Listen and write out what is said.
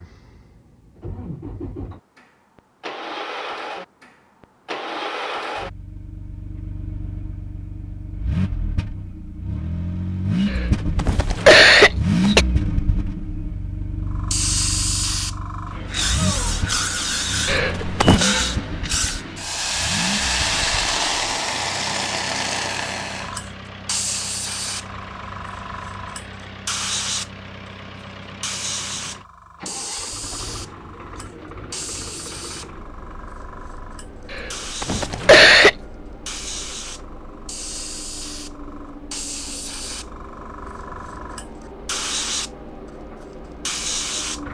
(no speech)